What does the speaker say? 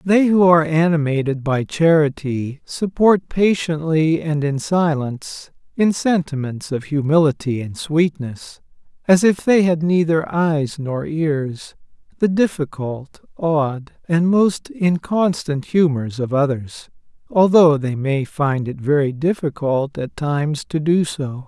They who are animated by charity support patiently and in silence, in sentiments of humility and sweetness, as if they had neither eyes nor ears, the difficult, odd, and most inconstant humors of others, although they may find it very difficult at times to do so.